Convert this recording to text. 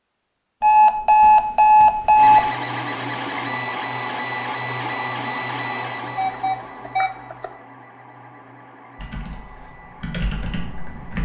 (no speech)